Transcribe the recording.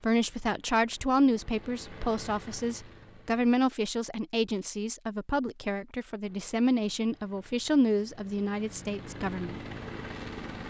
furnished without charge to all newspapers, post offices, government officials, and agencies of a public character for the dissemination of official news of the United States government.